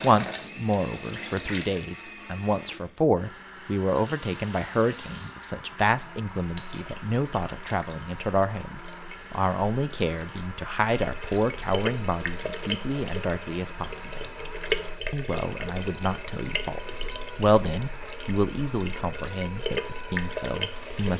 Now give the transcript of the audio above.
Once, moreover, for 3 days, and once for 4, we were overtaken by hurricanes of such vast inclemency that no thought of traveling entered our heads, our only care being to hide our poor cowering bodies as deeply and darkly as possible. Well, and I would not tell you false. Well then, you will easily comprehend that this being so, you must